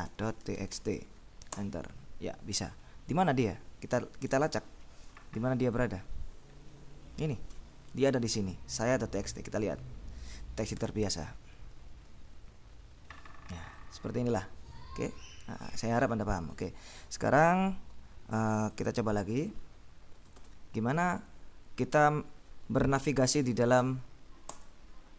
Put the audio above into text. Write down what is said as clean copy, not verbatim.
.txt, enter. Ya, bisa. Di mana dia? Kita lacak. Di mana dia berada? Ini. Dia ada di sini. Saya.txt. Kita lihat. Teks editor biasa. Ya, seperti inilah. Oke. Nah, saya harap Anda paham. Oke. Sekarang kita coba lagi. Gimana kita bernavigasi di dalam